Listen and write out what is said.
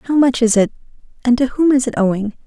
How much is it, and to whom is it owing?